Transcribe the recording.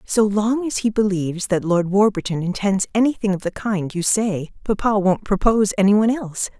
So long as he believes that Lord Warburton intends anything of the kind you say, Papa won't propose anyone else.